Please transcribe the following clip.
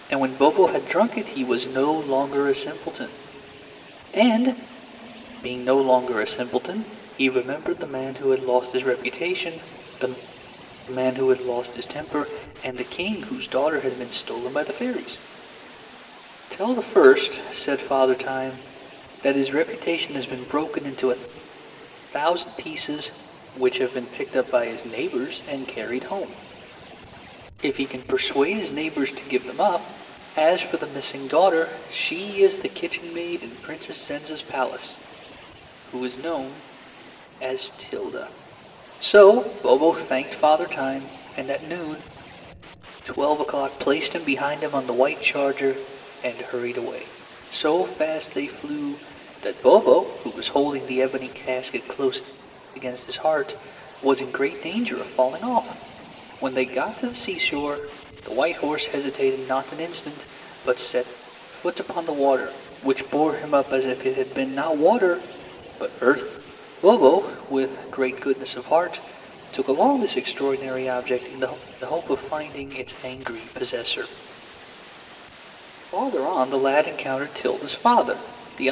and when Bobo had drunk it, he was no longer a simpleton. And, being no longer a simpleton, he remembered the man who had lost his reputation, the man who had lost his temper, and the king whose daughter had been stolen by the fairies. "Tell the first," said Father Time, "that his reputation has been broken into 1,000 pieces, which have been picked up by his neighbors and carried home. If he can persuade his neighbors to give them up, as for the missing daughter, she is the kitchen maid in Princess Zenza's palace, who is known as Tilda." So Bobo thanked Father Time, and at noon, 12 o'clock placed him behind him on the white charger and hurried away. So fast they flew that Bobo, who was holding the ebony casket close against his heart, was in great danger of falling off. When they got to the seashore, the white horse hesitated not an instant, but set foot upon the water, which bore him up as if it had been not water, but earth. Bobo, with great goodness of heart, took along this extraordinary object in the hope of finding its angry possessor. Farther on, the lad encountered Tilda's father,